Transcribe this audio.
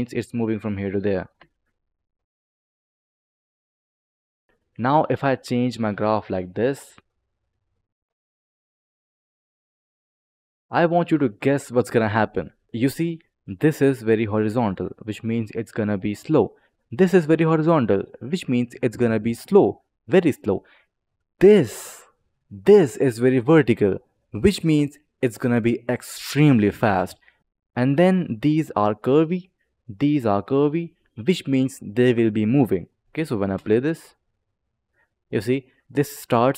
it's moving from here to there. Now if I change my graph like this, I want you to guess what's gonna happen. You see, this is very horizontal, which means it's gonna be slow. This is very horizontal, which means it's gonna be slow, very slow. This is very vertical, which means it's gonna be extremely fast. And then these are curvy, which means they will be moving. Okay, so when I play this, you see, this starts